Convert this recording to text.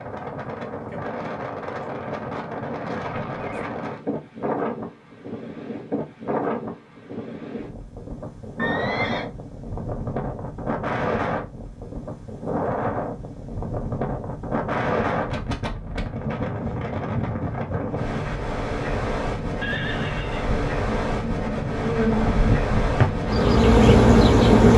(no speech)